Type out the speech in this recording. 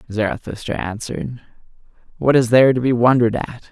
Zarathustra answered. What is there to be wondered at?